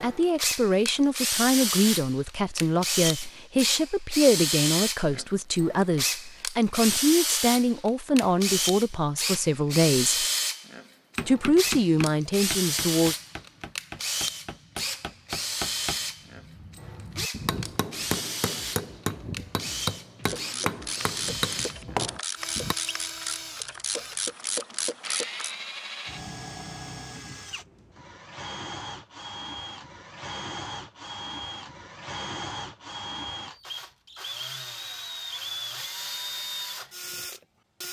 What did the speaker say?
At the expiration of the time agreed on with Captain Lockyer, his ship appeared again on the coast with 2 others, and continued standing off and on before the pass for several days. To prove to you my intentions towards...